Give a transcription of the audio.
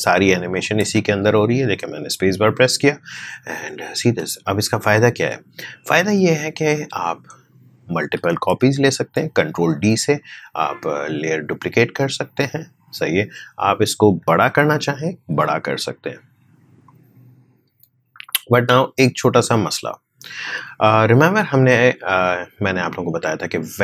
सारी एनिमेशन इसी के अंदर हो रही है। देखिए मैंने स्पेस बार प्रेस किया एंड सी दिस। अब इसका फ़ायदा क्या है? फ़ायदा ये है कि आप मल्टीपल कॉपीज़ ले सकते हैं। कंट्रोल D से आप लेयर डुप्लिकेट कर सकते हैं, सही है। आप इसको बड़ा करना चाहें बड़ा कर सकते हैं। बट नाउ एक छोटा सा मसला, रिमेंबर मैंने आप लोगों को बताया था कि